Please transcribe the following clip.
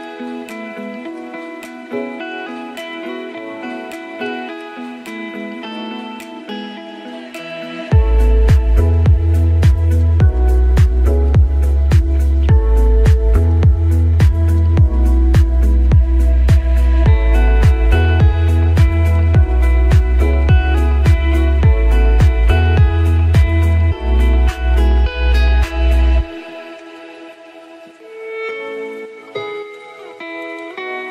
(no speech)